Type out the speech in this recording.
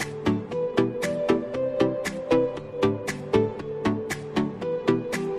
(no speech)